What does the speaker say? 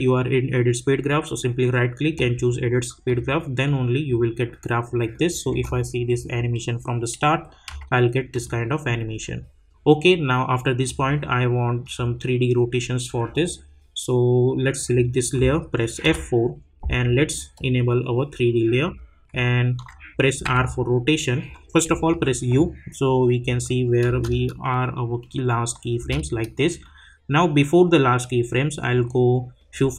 you are in edit speed graph, so simply right click and choose edit speed graph, then only you will get graph like this. So if I see this animation from the start, I'll get this kind of animation. Okay, now after this point I want some 3D rotations for this. So let's select this layer, press F4 and let's enable our 3D layer and press R for rotation. First of all press U so we can see where we are our last keyframes like this. Now before the last keyframes I'll go few